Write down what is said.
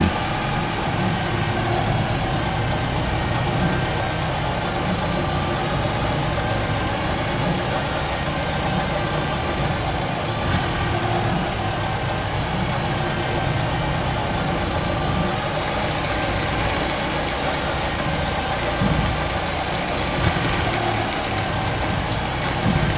(no speech)